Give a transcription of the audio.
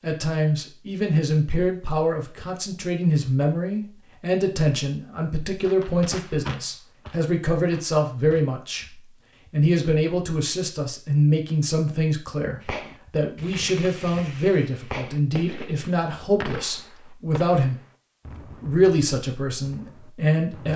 At times even his impaired power of concentrating his memory and attention on particular points of business has recovered itself very much, and he has been able to assist us in making some things clear that we should have found very difficult indeed, if not hopeless, without him. Really such a person, and at